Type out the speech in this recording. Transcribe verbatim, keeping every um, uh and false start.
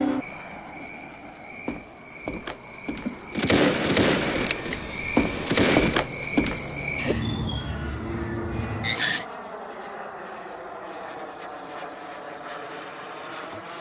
(no speech)